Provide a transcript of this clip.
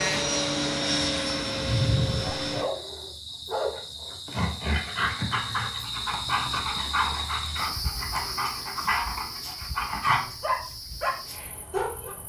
(no speech)